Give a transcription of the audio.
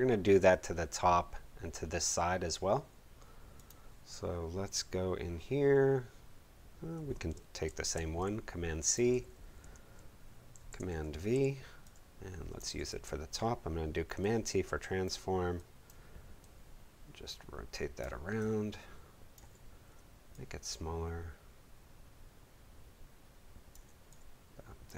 We're going to do that to the top and to this side as well. So let's go in here. We can take the same one, Command C, Command V, and let's use it for the top. I'm going to do Command T for transform. Just rotate that around, make it smaller. About